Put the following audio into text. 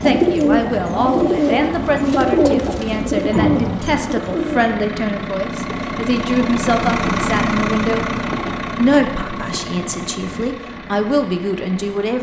Thank you, I will, all of it, and the bread and butter too, he answered in that detestable, friendly tone of voice, as he drew himself up and sat in the window. No, Papa, she answered cheerfully. I will be good and do whatever